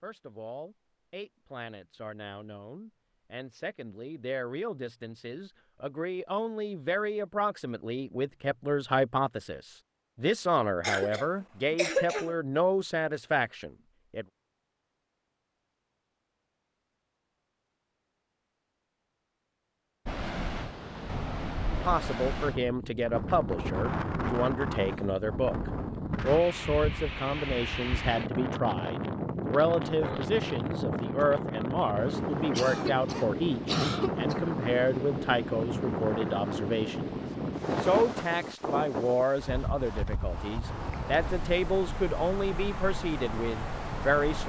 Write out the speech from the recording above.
First of all, 8 planets are now known, and secondly, their real distances agree only very approximately with Kepler's hypothesis. This honor, however, gave Kepler no satisfaction. Possible for him to get a publisher to undertake another book. All sorts of combinations had to be tried. The relative positions of the Earth and Mars could be worked out for each and compared with Tycho's recorded observations. So taxed by wars and other difficulties that the tables could only be proceeded with very slowly.